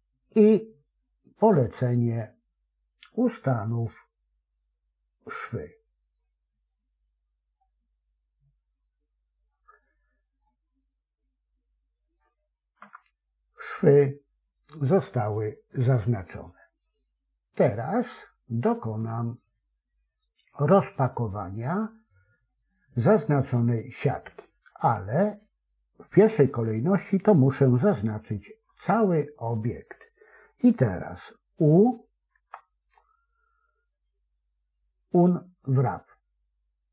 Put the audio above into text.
i polecenie ustanów szwy. Szwy zostały zaznaczone. Teraz dokonam rozpakowania zaznaczonej siatki, ale w pierwszej kolejności to muszę zaznaczyć cały obiekt. I teraz unwrap.